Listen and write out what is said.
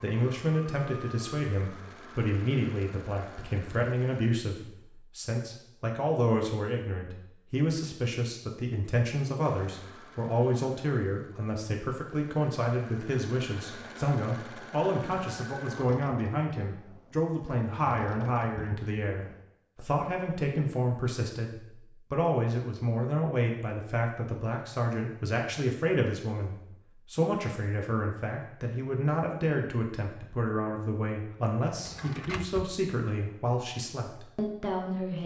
The Englishman attempted to dissuade him, but immediately the black became threatening and abusive, since, like all those who were ignorant, he was suspicious that the intentions of others were always ulterior unless they perfectly coincided with his wishes. Zanga, all unconscious of what was going on behind him, drove the plane higher and higher into the air. The thought having taken form persisted, but always it was more than outweighed by the fact that the black sergeant was actually afraid of his woman. So much afraid of her, in fact, that he would not have dared to attempt to put her out of the way unless he could do so secretly while she slept. Let down her head.